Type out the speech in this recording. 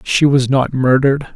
She was not murdered.